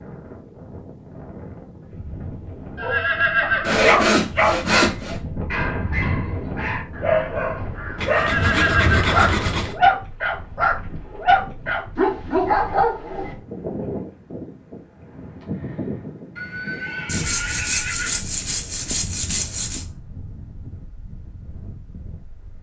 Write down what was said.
(no speech)